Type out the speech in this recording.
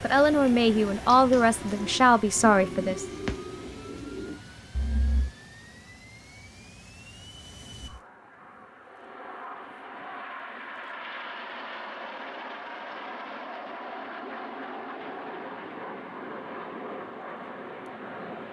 But Eleanor Mayhew and all the rest of them shall be sorry for this.